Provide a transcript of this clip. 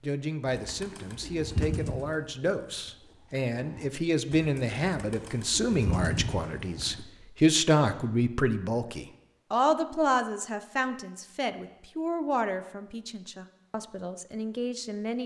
Judging by the symptoms, he has taken a large dose, and if he has been in the habit of consuming large quantities, his stock would be pretty bulky. All the plazas have fountains fed with pure water from Pichincha hospitals and engaged in many